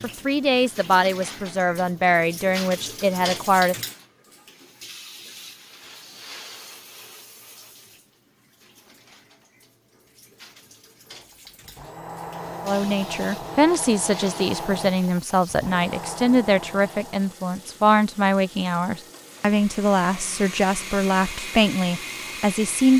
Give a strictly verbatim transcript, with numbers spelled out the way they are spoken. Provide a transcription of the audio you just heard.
For three days, the body was preserved unburied, during which it had acquired Hello, nature. Fantasies such as these, presenting themselves at night, extended their terrific influence far into my waking hours. Arriving to the last, Sir Jasper laughed faintly, as he seemed